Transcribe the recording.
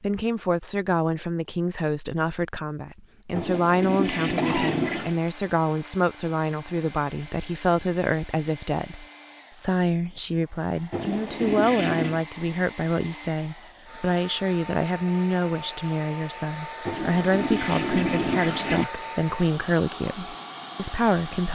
Then came forth Sir Gawain from the king's host and offered combat. And Sir Lionel encountered with him, and there Sir Gawain smote Sir Lionel through the body, that he fell to the earth as if dead. "Sire," she replied, "you know too well what I am like to be hurt by what you say, but I assure you that I have no wish to marry your son. I had rather be called Princess Cabbage Stalk than Queen Curlicue." This power compelled